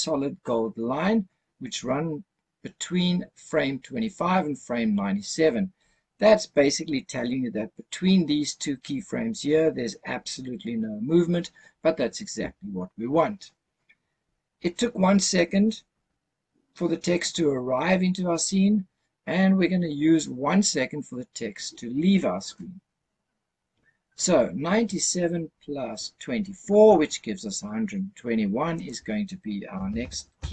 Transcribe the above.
solid gold line which run between frame 25 and frame 97. That's basically telling you that between these two keyframes here, there's absolutely no movement, but that's exactly what we want. It took 1 second for the text to arrive into our scene, and we're going to use 1 second for the text to leave our screen. So 97 plus 24, which gives us 121, is going to be our next key.